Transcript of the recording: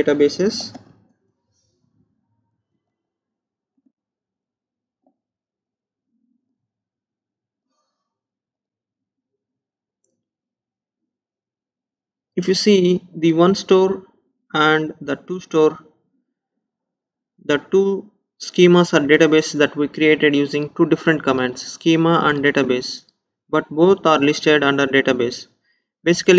databases. If you see the 1 store and the 2 store, the 2 schemas are databases that we created using 2 different commands, schema and database, but both are listed under database. Basically